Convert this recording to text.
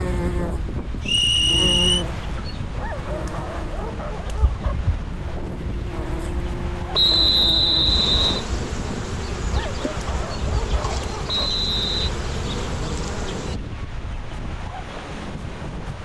(no speech)